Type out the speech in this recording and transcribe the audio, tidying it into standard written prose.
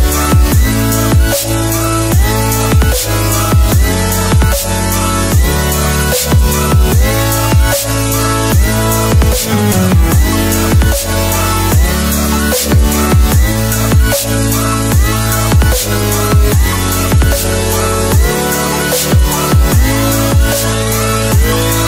(no speech)